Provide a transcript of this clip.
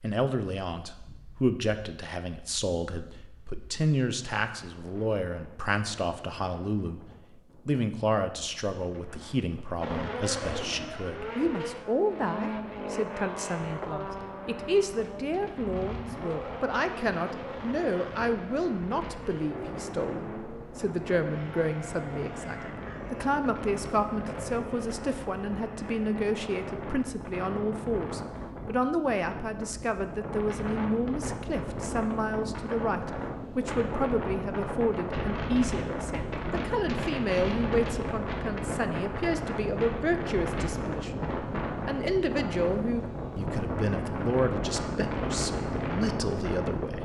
An elderly aunt, who objected to having it sold, had put 10 years' taxes with a lawyer and pranced off to Honolulu, leaving Clara to struggle with the heating problem as best she could. "We must all die," said Tant Sunny at last. "It is the dear Lord's will." "But I cannot, no, I will not believe he stole," said the German, growing suddenly excited. The climb up the escarpment itself was a stiff one and had to be negotiated principally on all fours. But on the way up I discovered that there was an enormous cleft some miles to the right, which would probably have afforded an easier ascent. "The coloured female who waits upon Tant Sunny appears to be of a virtuous disposition. An individual who..." "You could have been if the Lord had just bent you so little the other way,"